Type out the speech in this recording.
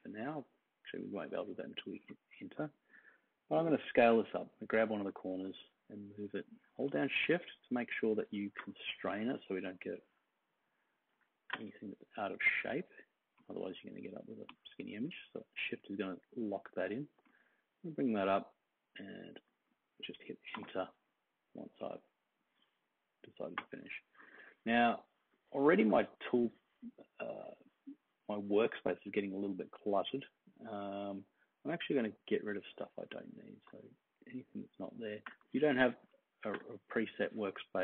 for now. Actually, we won't be able to do that until we hit enter. But I'm going to scale this up. I grab one of the corners and move it. Hold down Shift to make sure that you constrain it so we don't get anything that's out of shape. Otherwise, you're going to get up with a skinny image. So Shift is going to lock that in. I'll bring that up and just hit enter once I've decided to finish. Now, already my tool, my workspace is getting a little bit cluttered. I'm actually going to get rid of stuff I don't need. So anything that's not there. If you don't have a preset workspace,